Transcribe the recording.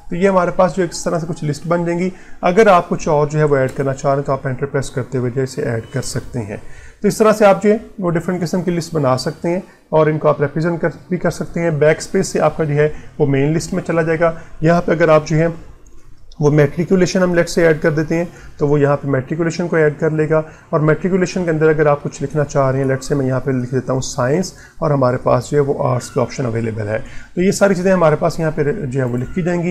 तो ये हमारे पास जो इस तरह से कुछ लिस्ट बन जाएंगी। अगर आप कुछ और जो है वो ऐड करना चाह रहे हैं तो आप एंटर प्रेस करते हुए जो इसे ऐड कर सकते हैं। तो इस तरह से आप जो है वो डिफरेंट किस्म की लिस्ट बना सकते हैं और इनको आप रिप्रेजेंट भी कर सकते हैं। बैक स्पेस से आपका जो है वो मेन लिस्ट में चला जाएगा। यहाँ पे अगर आप जो है वो मैट्रिकुलेशन हम लेट से ऐड कर देते हैं तो वो यहाँ पे मैट्रिकुलेशन को ऐड कर लेगा। और मैट्रिकुलेशन के अंदर अगर आप कुछ लिखना चाह रहे हैं, लेट से मैं यहाँ पे लिख देता हूँ साइंस, और हमारे पास जो है वो आर्ट्स का ऑप्शन अवेलेबल है। तो ये सारी चीज़ें हमारे पास यहाँ पे जो है वो लिखी जाएंगी।